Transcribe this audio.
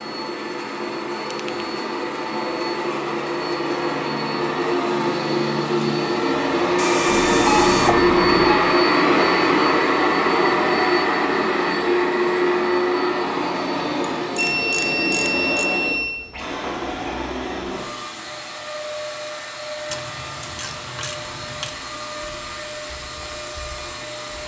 (no speech)